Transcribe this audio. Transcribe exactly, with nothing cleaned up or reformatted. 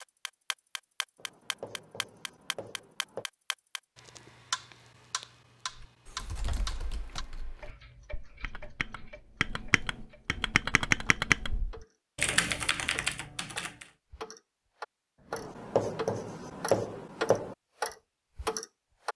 (no speech)